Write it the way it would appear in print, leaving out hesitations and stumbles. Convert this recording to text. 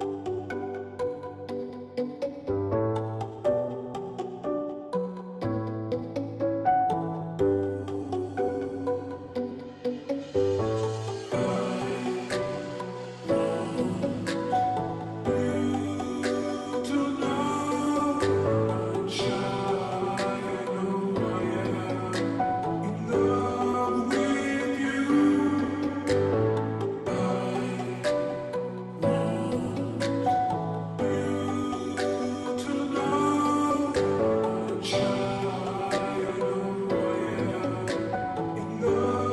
(no speech)